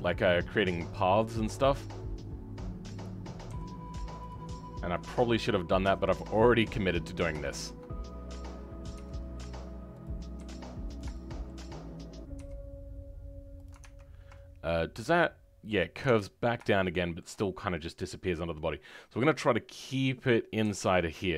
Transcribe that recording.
like creating paths and stuff. And I probably should have done that, but I've already committed to doing this. Does that... Yeah, it curves back down again, but still kind of just disappears under the body. So we're going to try to keep it inside of here.